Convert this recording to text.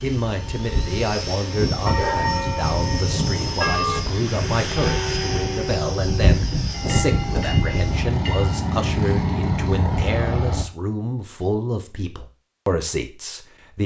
In my timidity I wandered up and down the street, while I screwed up my courage to ring the bell, and then, sick with apprehension, was ushered into an airless room full of people. 4 seats.